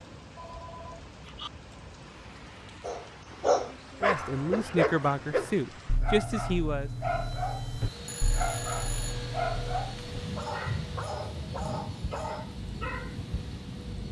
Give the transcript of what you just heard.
dressed in loose knickerbocker suit, just as he was.